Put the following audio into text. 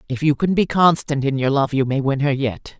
If you can be constant in your love, you may win her yet.